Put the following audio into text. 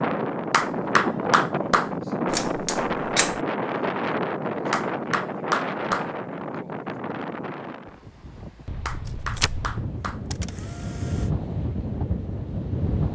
(no speech)